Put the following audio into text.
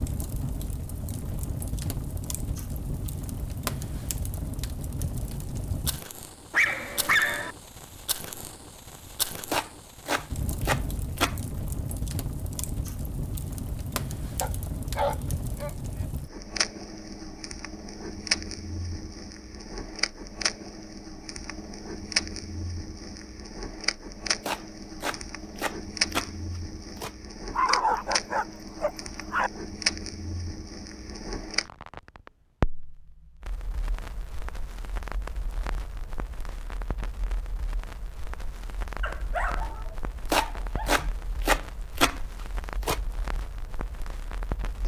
(no speech)